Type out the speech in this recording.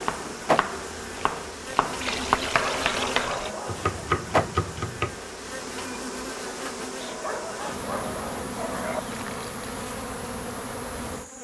(no speech)